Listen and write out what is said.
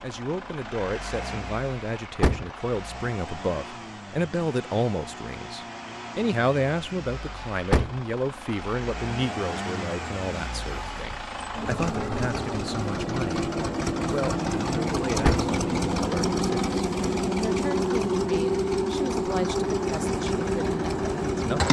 As you open the door, it sets in violent agitation a coiled spring up above, and a bell that almost rings. Anyhow, they asked him about the climate and yellow fever and what the Negroes were like and all that sort of thing. I thought that perhaps getting so much money. Well, the way it out, she was obliged to confess that she couldn't.